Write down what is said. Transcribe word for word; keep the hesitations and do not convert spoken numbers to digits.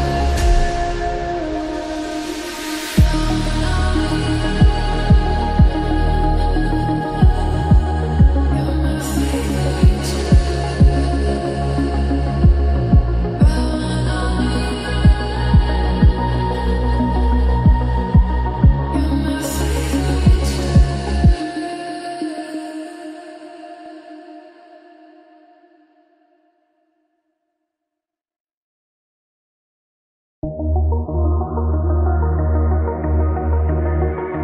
(no speech)